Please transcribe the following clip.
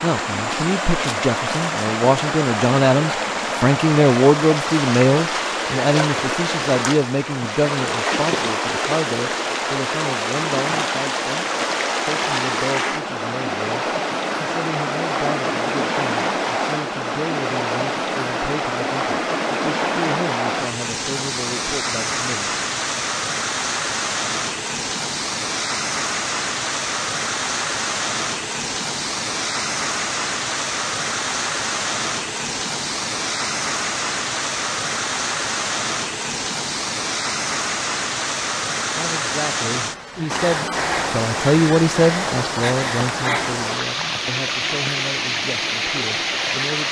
Welcome to new pictures of Jefferson, or Washington, or John Adams, franking their wardrobes through the mail, and adding the facetious idea of making the government responsible for the cargo for the sum of $1.05, taking the dull features of Maysville, he said he had no doubt of his good friend, and Senator Dale would have for the pay to look into it, which through him we shall have a favorable report by the committee. Exactly. He said, shall I tell you what he said? Asked Laura, glancing at the I had to show him that it was just and pure, in order